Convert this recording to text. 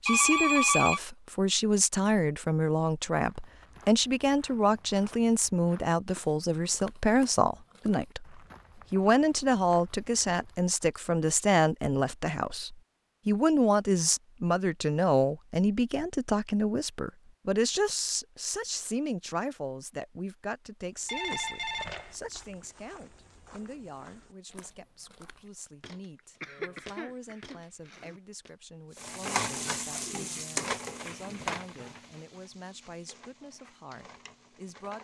She seated herself, for she was tired from her long tramp, and she began to rock gently and smooth out the folds of her silk parasol. Good night. He went into the hall, took his hat and stick from the stand, and left the house. He wouldn't want his mother to know, and he began to talk in a whisper. But it's just such seeming trifles that we've got to take seriously. Such things count. In the yard, which was kept scrupulously neat, were flowers and plants of every description which flourished in that region. It was unbounded, and it was matched by his goodness of heart, his broad